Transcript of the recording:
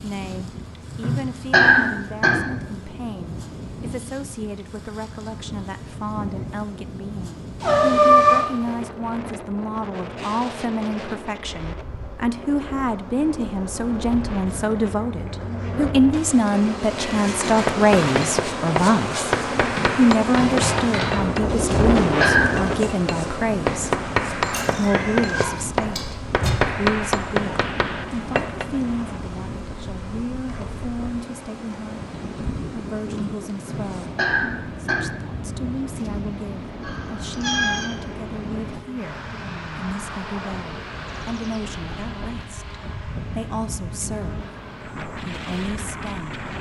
Nay, even a feeling of embarrassment and pain is associated with the recollection of that fond and elegant being, whom he had recognized once as the model of all feminine perfection, and who had been to him so gentle and so devoted, who envies none that chance doth raise or vice, who never understood how deepest wounds are given by praise, nor rules of state, rules of will, and thought the feelings of delight shall rear her form to stately heart, her virgin bosom swell. Such thoughts to Lucy I will give, as she and I together live here, in this happy valley, and in ocean without rest. They also serve, and only stand.